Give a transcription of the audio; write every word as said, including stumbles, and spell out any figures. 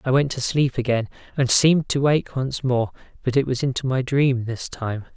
I went to sleep again, and seemed to wake once more, but it was into my dream this time.